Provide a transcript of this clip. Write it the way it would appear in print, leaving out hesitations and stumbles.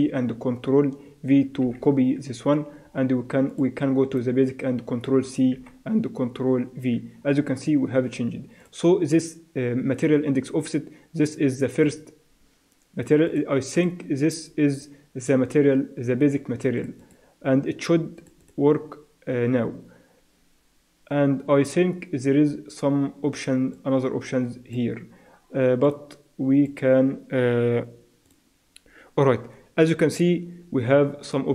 and Control V to copy this one, and we can go to the basic and Control C and Control V. As you can see, we have changed. So this material index offset, this is the first material. I think this is the material, the basic material, and it should work now. And I think there is some option, another options here, but we can. All right. As you can see, we have some